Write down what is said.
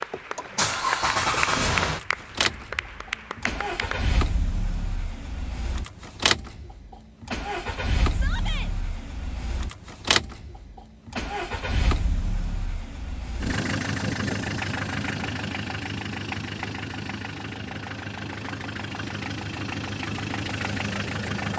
(no speech)